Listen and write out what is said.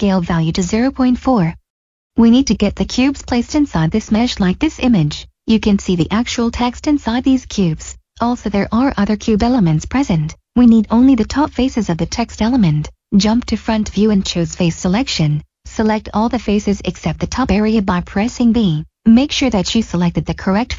scale value to 0.4. We need to get the cubes placed inside this mesh like this image. You can see the actual text inside these cubes. Also there are other cube elements present. We need only the top faces of the text element. Jump to front view and choose face selection. Select all the faces except the top area by pressing B. Make sure that you selected the correct